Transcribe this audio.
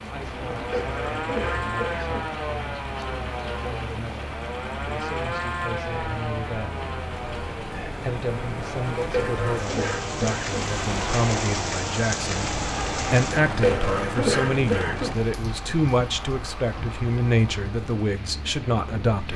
Evidently, somewhat a good hold on the doctrine had been promulgated by Jackson and acted upon for so many years that it was too much to expect of human nature that the Whigs should not adopt it.